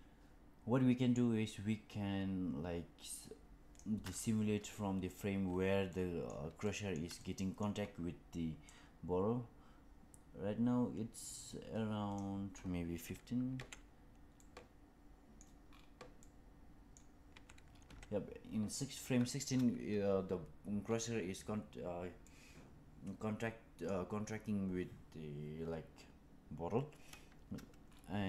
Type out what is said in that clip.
What we can do is we can like simulate from the frame where the crusher is getting contact with the borrow. Right now it's around maybe 15. Yep, in frame 16 the crusher is contracting with the like bottle.